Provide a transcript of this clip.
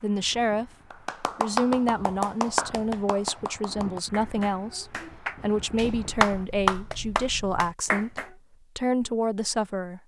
Then the sheriff, resuming that monotonous tone of voice which resembles nothing else, and which may be termed a judicial accent, turned toward the sufferer.